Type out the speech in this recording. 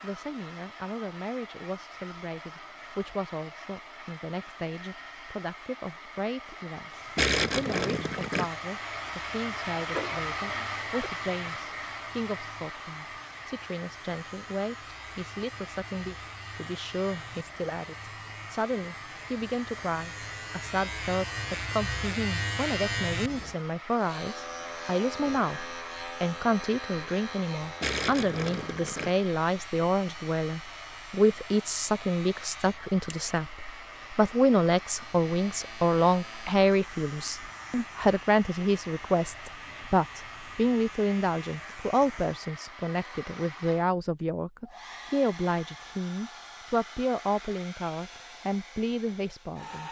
The same year, another marriage was celebrated, which was also, in the next stage, productive of great events. The marriage of Barbara, the king's eldest daughter, with James, King of Scotland. Citrinus gently waved his little satin bib. To be sure, he still had it. Suddenly he began to cry. A sad thought had come to him. When I get my wings and my 4 eyes, I lose my mouth, and can't eat or drink any more. Underneath the scale lies the orange dweller, with its satin beak stuck into the sap, but with no legs or wings or long hairy films. Had granted his request, but, being little indulgent to all persons connected with the House of York, he obliged him to appear openly in court and plead his pardon.